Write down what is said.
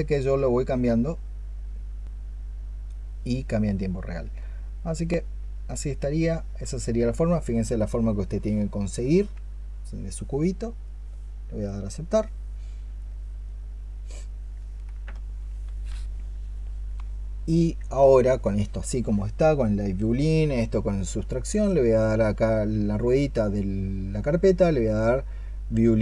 que yo lo voy cambiando y cambia en tiempo real. Así que así estaría, esa sería la forma. Fíjense la forma que usted tiene que conseguir de su cubito. Le voy a dar a aceptar. Y ahora con esto así como está, con el Live Viewlin, esto con sustracción, le voy a dar acá la ruedita de la carpeta, le voy a dar Viewlin.